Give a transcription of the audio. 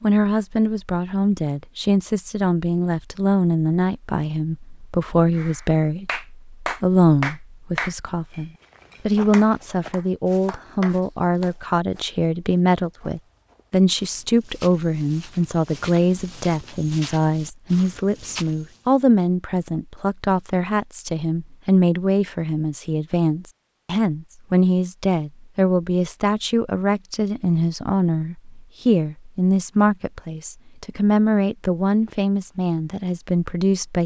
When her husband was brought home dead, she insisted on being left alone in the night by him before he was buried, alone with his coffin. But he will not suffer the old, humble Arler cottage here to be meddled with. Then she stooped over him and saw the glaze of death in his eyes, and his lips moved. All the men present plucked off their hats to him and made way for him as he advanced. Hence, when he is dead, there will be a statue erected in his honor here in this marketplace to commemorate the one famous man that has been produced by